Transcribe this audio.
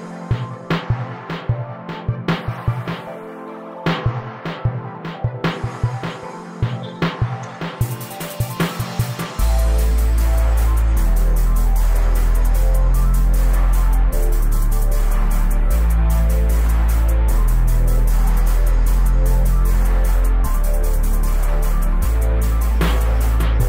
(no speech)